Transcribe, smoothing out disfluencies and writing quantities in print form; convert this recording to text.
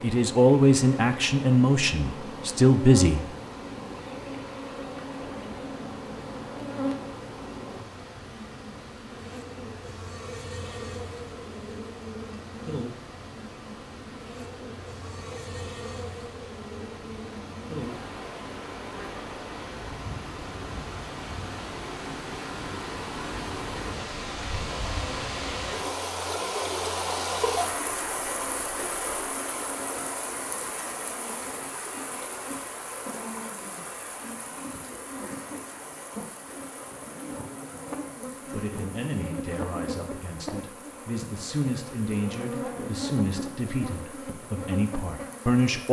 It is always in action and motion, still busy. But if an enemy dare rise up against it, it is the soonest endangered, the soonest defeated of any part. Furnish